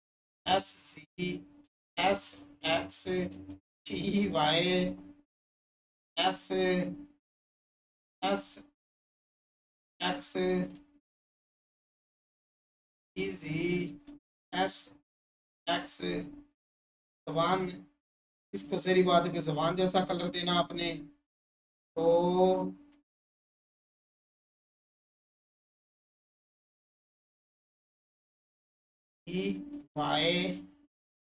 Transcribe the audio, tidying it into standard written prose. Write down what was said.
SC SX TY S X EZ S X ज़बान, इसको सारी बात है कि ज़बान जैसा कलर देना आपने। तो Y